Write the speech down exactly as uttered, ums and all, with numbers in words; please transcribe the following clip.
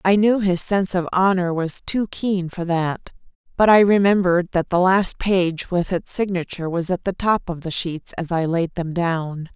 I knew his sense of honor was too keen for that, but I remembered that the last page with its signature was at the top of the sheets as I laid them down.